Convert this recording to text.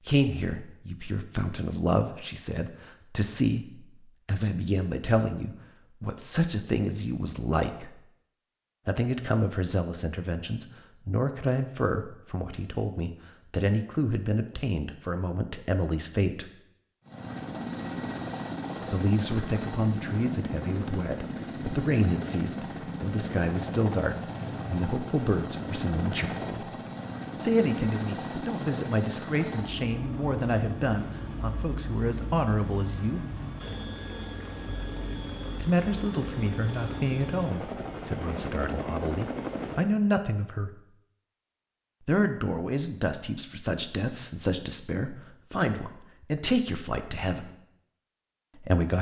"Came here, you pure fountain of love," she said, "to see, as I began by telling you, what such a thing as you was like." Nothing had come of her zealous interventions, nor could I infer, from what he told me, that any clue had been obtained for a moment to Emily's fate. The leaves were thick upon the trees and heavy with wet, but the rain had ceased, and the sky was still dark, and the hopeful birds were singing cheerfully. "Say anything to me, but don't visit my disgrace and shame more than I have done on folks who are as honorable as you." "It matters little to me her not being at home," said Rosa Dartle haughtily. "I know nothing of her." "There are doorways and dust heaps for such deaths and such despair. Find one, and take your flight to heaven." And we got